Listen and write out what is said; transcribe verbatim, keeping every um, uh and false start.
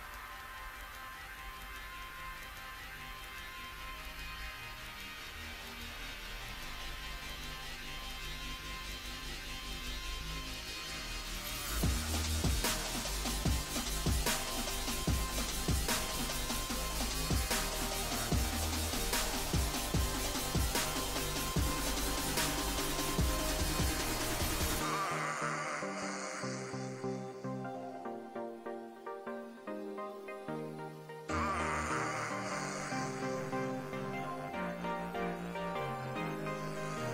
(no speech)